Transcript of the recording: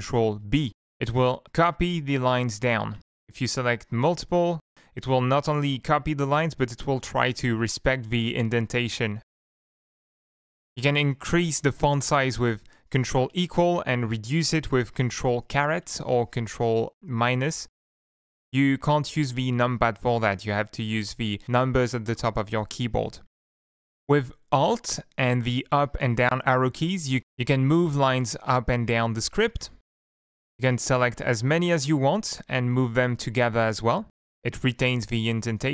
Control B. It will copy the lines down. If you select multiple, it will not only copy the lines, but it will try to respect the indentation. You can increase the font size with Control equal and reduce it with Control caret or Control minus. You can't use the numpad for that. You have to use the numbers at the top of your keyboard. With Alt and the up and down arrow keys, you can move lines up and down the script. You can select as many as you want and move them together as well. It retains the indentation.